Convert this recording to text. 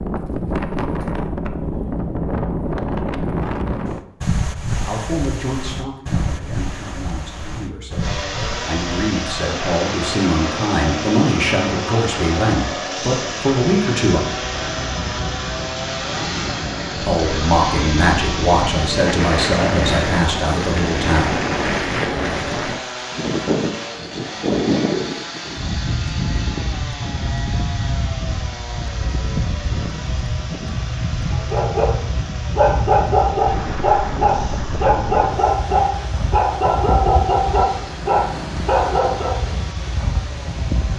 I'll pull the joint stock number again for around 2 or so. And Reed said Paul would seem unkind. The money shall of course be lent, but for a week or two of it. Oh, mocking magic watch, I said to myself as I passed out of the little town.